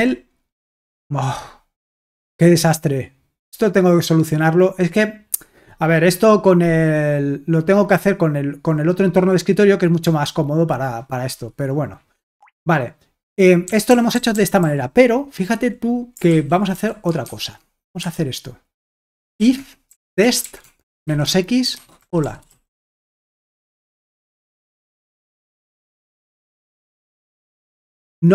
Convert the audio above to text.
¡Qué desastre! Esto tengo que solucionarlo. Es que, a ver, esto con lo tengo que hacer con el otro entorno de escritorio, que es mucho más cómodo para esto. Pero bueno, vale. Esto lo hemos hecho de esta manera, pero fíjate tú que vamos a hacer otra cosa. Vamos a hacer esto. If test -x, hola.